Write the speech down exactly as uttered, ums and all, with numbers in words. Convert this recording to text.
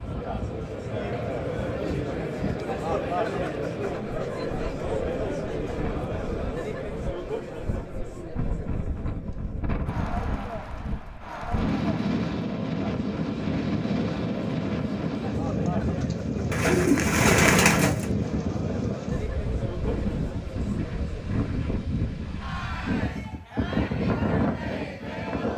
(no speech)